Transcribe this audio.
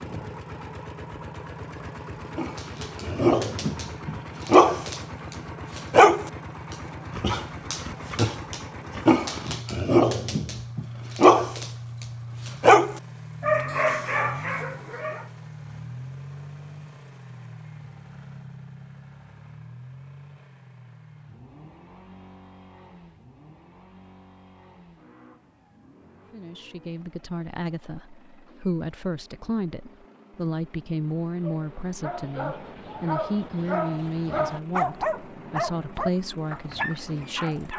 Finished, she gave the guitar to Agatha, who at first declined it. The light became more and more oppressive to me, and the heat wearying me as I walked. I sought a place where I could receive shade.